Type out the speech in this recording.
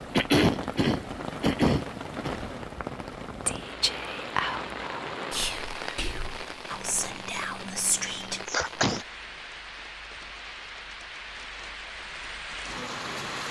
DJ Owl. I'll send down the street.